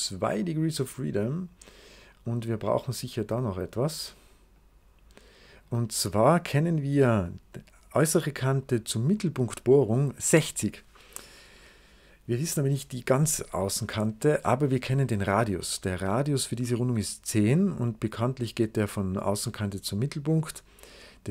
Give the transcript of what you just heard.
2 Degrees of Freedom. Und wir brauchen sicher da noch etwas. Und zwar kennen wir äußere Kante zum Mittelpunkt Bohrung 60. Wir wissen aber nicht die ganz Außenkante, aber wir kennen den Radius. Der Radius für diese Rundung ist 10 und bekanntlich geht der von Außenkante zum Mittelpunkt.